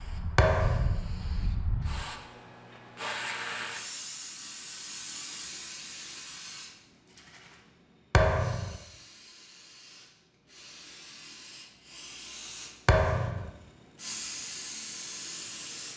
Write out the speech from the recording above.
(no speech)